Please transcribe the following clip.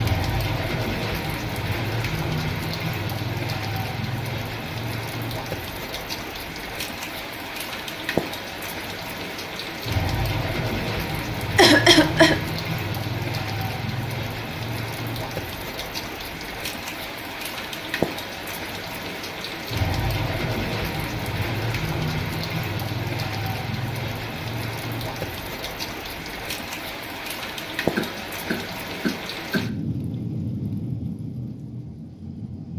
(no speech)